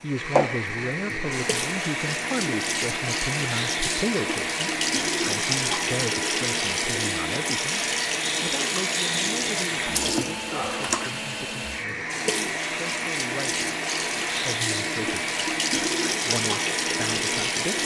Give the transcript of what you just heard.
He is one of those rare public men who can hardly express an opinion on potato toasting, and he does express an opinion on everything, without making a negative decision right administration. One is bound to contradict,